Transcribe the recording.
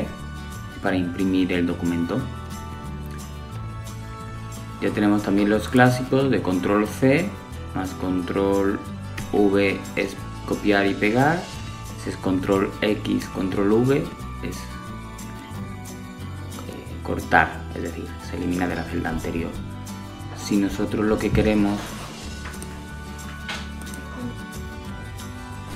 para imprimir el documento. Ya tenemos también los clásicos de control C más control V es copiar y pegar, es control X, control V es cortar, es decir, se elimina de la celda anterior. Si nosotros lo que queremos